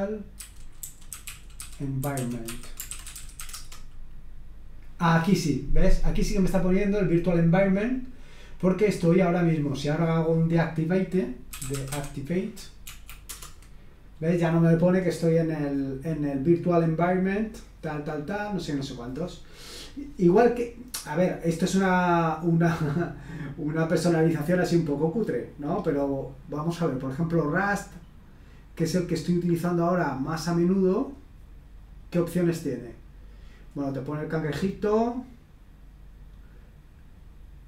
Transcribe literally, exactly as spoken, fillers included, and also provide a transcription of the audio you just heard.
environment. Aquí sí, ¿ves? Aquí sí que me está poniendo el virtual environment, porque estoy ahora mismo, si ahora hago un deactivate, deactivate, ¿ves? Ya no me pone que estoy en el, en el virtual environment, tal, tal, tal, no sé, no sé cuántos. Igual que, a ver, esto es una, una, una personalización así un poco cutre, ¿no? Pero vamos a ver, por ejemplo, Rust, que es el que estoy utilizando ahora más a menudo, ¿qué opciones tiene? Bueno, te pone el cangrejito,